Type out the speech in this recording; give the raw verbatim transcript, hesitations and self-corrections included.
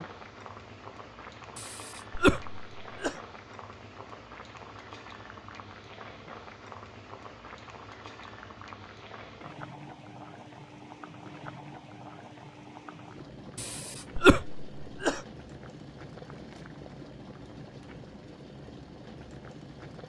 (no speech)